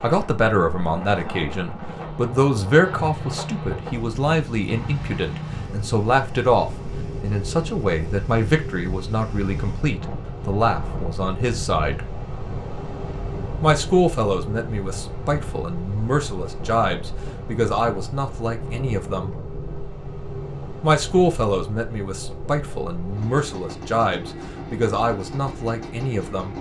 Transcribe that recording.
I got the better of him on that occasion, but though Zverkov was stupid, he was lively and impudent, and so laughed it off, and in such a way that my victory was not really complete. The laugh was on his side. My schoolfellows met me with spiteful and merciless jibes, because I was not like any of them. My schoolfellows met me with spiteful and merciless jibes, because I was not like any of them.